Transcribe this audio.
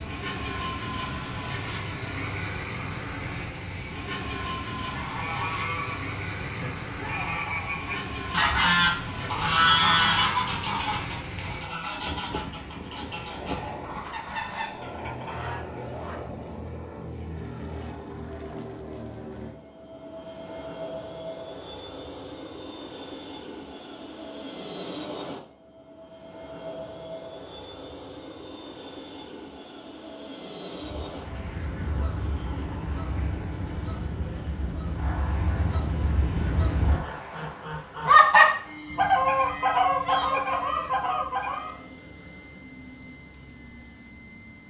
(no speech)